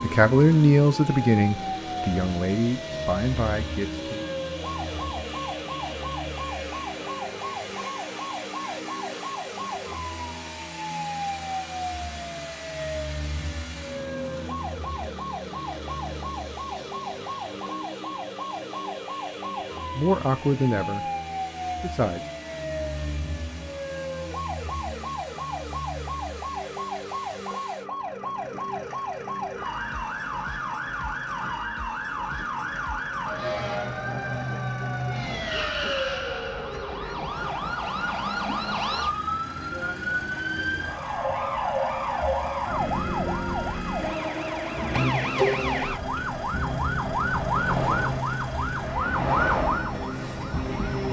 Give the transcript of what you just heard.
The cavalier kneels at the beginning. The young lady by and by gets to... more awkward than ever. Besides,